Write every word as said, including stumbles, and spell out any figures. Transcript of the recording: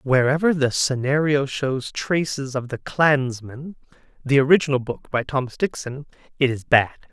Wherever the scenario shows traces of the Klansman, the original book by Thomas Dixon, it is bad.